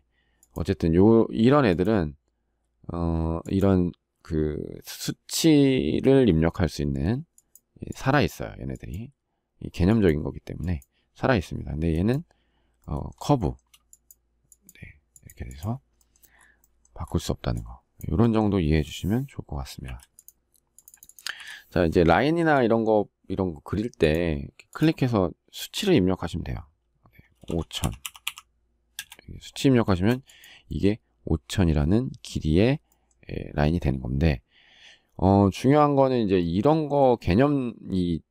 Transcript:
어쨌든 이런 애들은 이런 그 수치를 입력할 수 있는 살아있어요. 얘네들이 개념적인 거기 때문에 살아있습니다. 근데 얘는 커브 이렇게 돼서 바꿀 수 없다는 거, 이런 정도 이해해 주시면 좋을 것 같습니다. 자, 이제 라인이나 이런 거 그릴 때 클릭해서 수치를 입력하시면 돼요. 5000 수치 입력하시면 이게 5000이라는 길이의 라인이 되는 건데, 중요한 거는 이제 이런 거 개념, 이